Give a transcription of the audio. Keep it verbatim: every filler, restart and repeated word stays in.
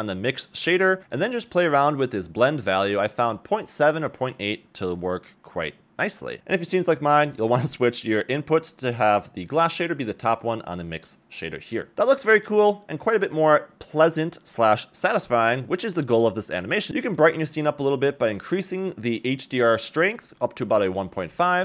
on the mix shader and then just play around with this blend value, I found zero point seven or zero point eight to work quite nicely. And if your scene's like mine, you'll want to switch your inputs to have the glass shader be the top one on the mix shader here. That looks very cool and quite a bit more pleasant slash satisfying, which is the goal of this animation. You can brighten your scene up a little bit by increasing the H D R strength up to about a one point five.